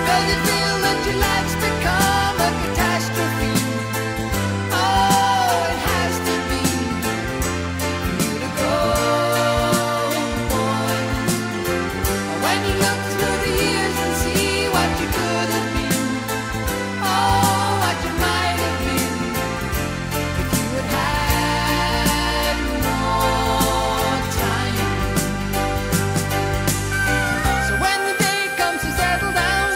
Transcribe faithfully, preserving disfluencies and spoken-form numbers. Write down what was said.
Does it feel that your life's become a catastrophe? Oh, it has to be for you to go, boy. When you look through the years and see what you could have been, oh, what you might have been if you had had more time. So when the day comes to settle down